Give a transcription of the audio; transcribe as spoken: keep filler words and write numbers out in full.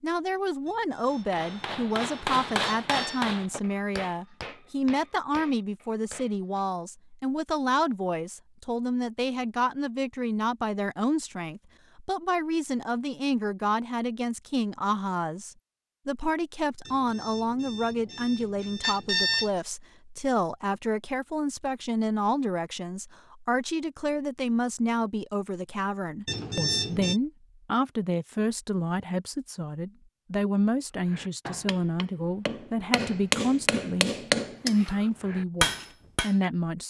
Now there was one Obed, who was a prophet at that time in Samaria. He met the army before the city walls, and with a loud voice told them that they had gotten the victory not by their own strength, but by reason of the anger God had against King Ahaz. The party kept on along the rugged, undulating top of the cliffs, till, after a careful inspection in all directions, Archie declared that they must now be over the cavern. Then, after their first delight had subsided, they were most anxious to sell an article that had to be constantly and painfully watched, and that might